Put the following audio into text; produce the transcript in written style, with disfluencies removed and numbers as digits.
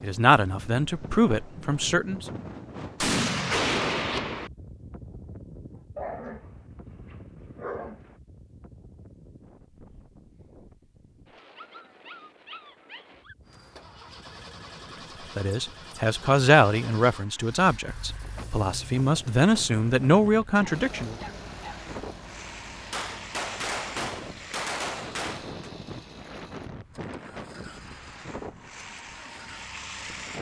It is not enough, then, to prove it from certain... that is, has causality in reference to its objects. Philosophy must then assume that no real contradiction